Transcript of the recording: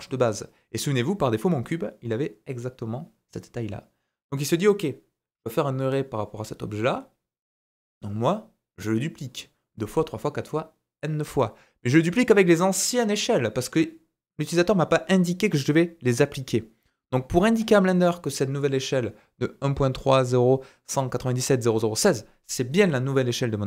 de base. Et souvenez-vous, par défaut, mon cube, il avait exactement cette taille-là. Donc il se dit, ok, je vais faire un array par rapport à cet objet-là. Donc moi, je le duplique 2 fois, 3 fois, 4 fois, n fois. Mais je le duplique avec les anciennes échelles, parce que l'utilisateur ne m'a pas indiqué que je devais les appliquer. Donc pour indiquer à Blender que cette nouvelle échelle de 1.30.197.0016, c'est bien la nouvelle échelle de mon